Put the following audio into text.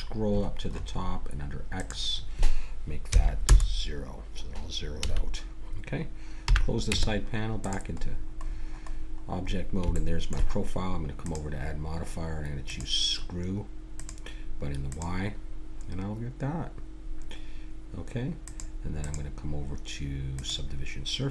scroll up to the top and under X, make that 0. So they're all zeroed out. Okay, close the side panel, back into object mode, and there's my profile. I'm going to come over to add modifier, and I'm going to choose screw, but in the Y, and I'll get that. Okay, and then I'm going to come over to subdivision surface.